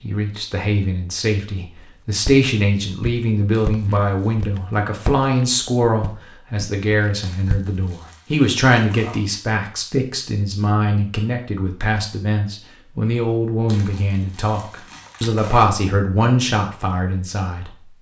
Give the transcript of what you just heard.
He reached the haven in safety, the station agent leaving the building by a window like a flying squirrel as the garrison entered the door. He was trying to get these facts fixed in his mind and connected with past events when the old woman began to talk. The posse heard one shot fired inside.